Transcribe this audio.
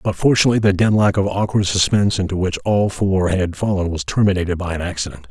But fortunately, the deadlock of awkward suspense into which all four had fallen was terminated by an accident.